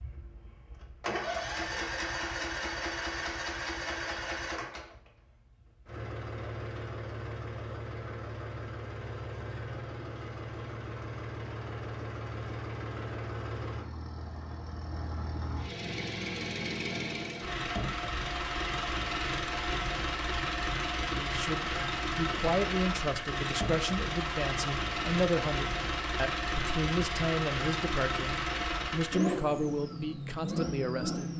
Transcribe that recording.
Should be quietly entrusted the discretion of advancing another 100 that between this time and his departure, Mr. Micawber will be constantly arrested.